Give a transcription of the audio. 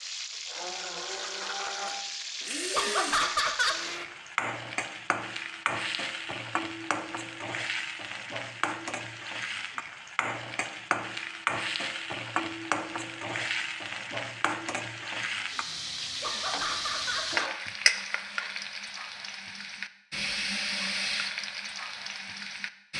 (no speech)